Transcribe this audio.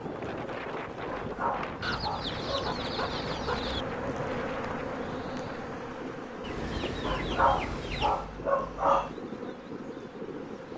(no speech)